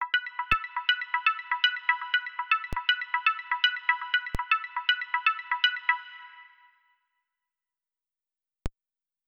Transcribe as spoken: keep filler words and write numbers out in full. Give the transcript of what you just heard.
(no speech)